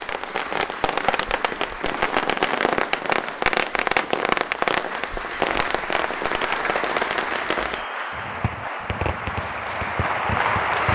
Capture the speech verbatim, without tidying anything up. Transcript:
(no speech)